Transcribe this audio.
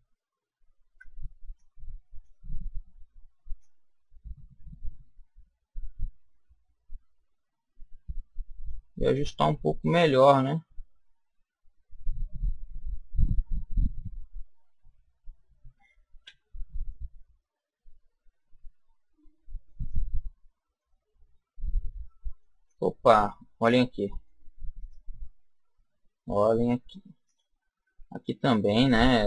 E ajustar um pouco melhor, né? Opa, olhem aqui. Olhem aqui. Aqui também, né?